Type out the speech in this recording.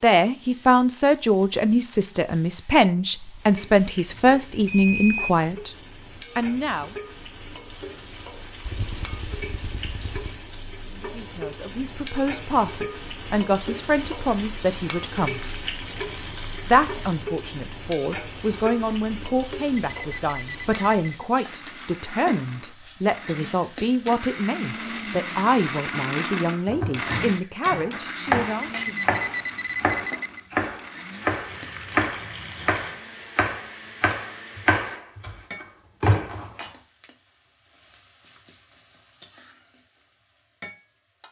There he found Sir George and his sister and Miss Penge, and spent his first evening in quiet. And now, details of his proposed party, and got his friend to promise that he would come. That unfortunate ball was going on when poor Caneback was dying, but I am quite determined, let the result be what it may, that I won't marry the young lady. In the carriage she was asking me.